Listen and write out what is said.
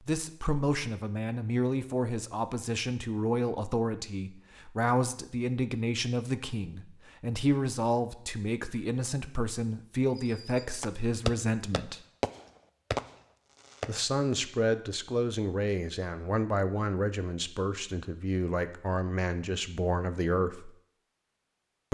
This promotion of a man merely for his opposition to royal authority roused the indignation of the king, and he resolved to make the innocent person feel the effects of his resentment. The sun spread disclosing rays, and one by one regiments burst into view like armed men just born of the earth.